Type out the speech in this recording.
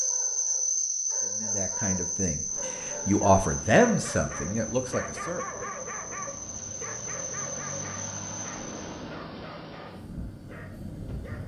And that kind of thing. You offer them something that looks like a service.